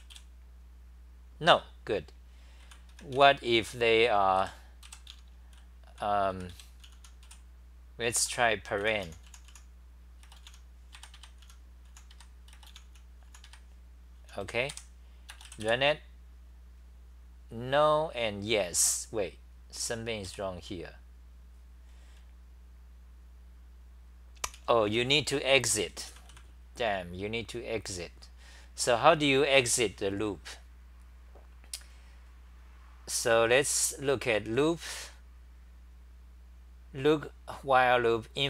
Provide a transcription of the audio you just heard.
No, good. What if they are let's try paren. Okay, run it. No and yes. Wait, something is wrong here. Oh, you need to exit. Damn, you need to exit. So how do you exit the loop? So let's look at loop while loop